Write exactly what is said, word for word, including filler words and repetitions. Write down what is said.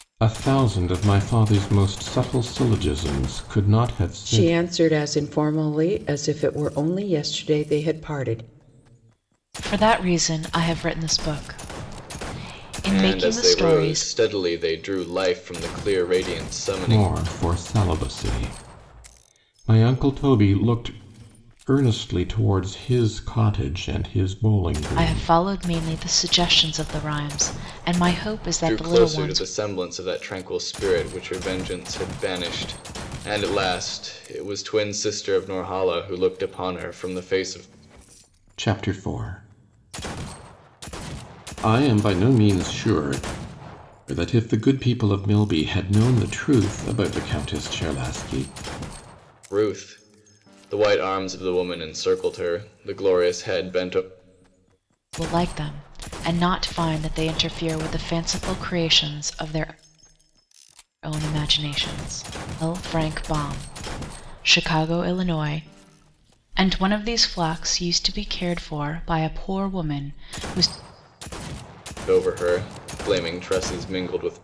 A thousand of my father's most subtle syllogisms could not have said... She answered as informally as if it were only yesterday they had parted. For that reason, I have written this book. In and making as the they stories... rose steadily, they drew life from the clear radiant summoning... More for celibacy. My Uncle Toby looked earnestly towards his cottage and his bowling green. I have followed mainly the suggestions of the rhymes, and my hope is that Drew the little ones... closer to the semblance of that tranquil spirit which her vengeance had banished. And at last, it was twin sister of Norhala who looked upon her from the face of... Chapter four. I am by no means sure that if the good people of Milby had known the truth about the Countess Czerlaski... Ruth. The white arms of the woman encircled her, the glorious head bent up... will like them, and not find that they interfere with the fanciful creations of their own imaginations. L. Frank Baum, Chicago, Illinois. And one of these flocks used to be cared for by a poor woman whose... Over her, flaming tresses mingled with